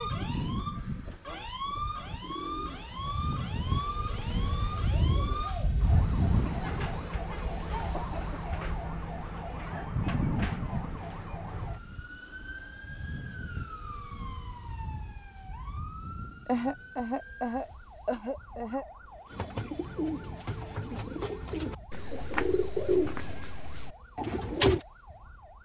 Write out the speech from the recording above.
(no speech)